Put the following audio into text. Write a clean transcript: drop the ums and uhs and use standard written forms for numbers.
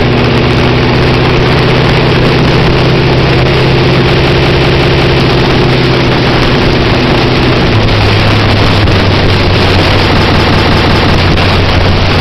(no speech)